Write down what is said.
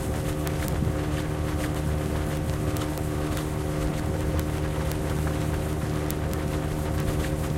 (no speech)